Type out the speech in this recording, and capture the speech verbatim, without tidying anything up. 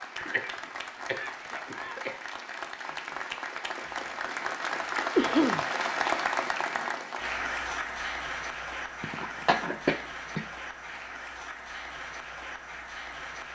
(no speech)